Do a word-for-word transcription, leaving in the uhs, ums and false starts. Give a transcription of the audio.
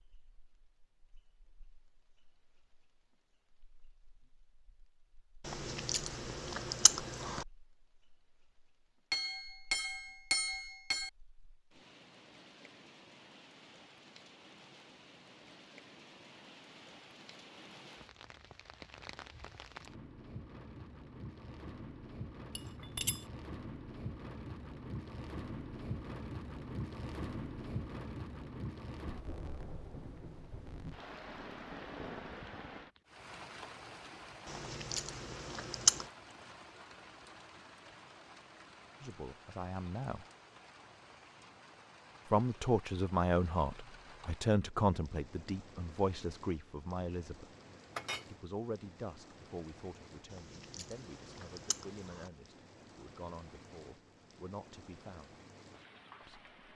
As I am now. From the tortures of my own heart, I turned to contemplate the deep and voiceless grief of my Elizabeth. It was already dusk before we thought of returning, and then we discovered that William and Ernest, who had gone on before, were not to be found.